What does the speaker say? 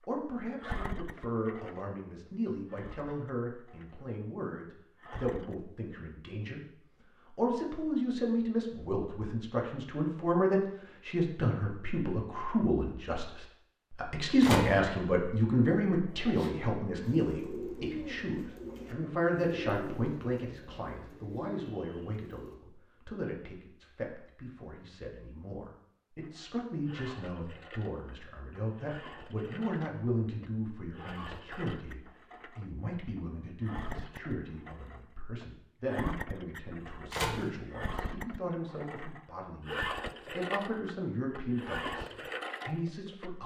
Or perhaps you prefer alarming Miss Neely by telling her, in plain words, that we both think her in danger. Or suppose you send me to Miss Gwilt with instructions to inform her that she has done her pupil a cruel injustice. Excuse me asking, but you can very materially help Miss Neely if you choose. Having fired that shot point blank at his client, the wise lawyer waited a little to let it take its effect before he said any more. It struck me just now at the door, Mr. Armadale, that what you are not willing to do for your own security, you might be willing to do for the security of another person. Then, having attended to her spiritual wants, he bethought himself of her bodily needs and offered her some European diets. And he sits for